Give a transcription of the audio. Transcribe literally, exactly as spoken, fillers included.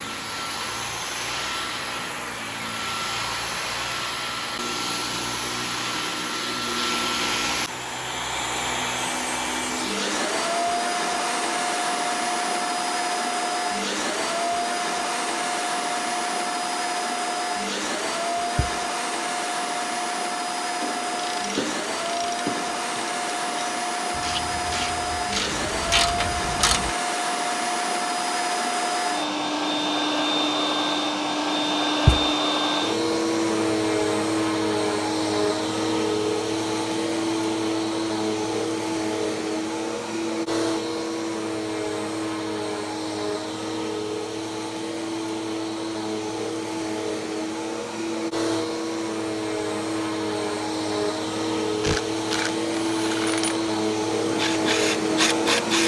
(no speech)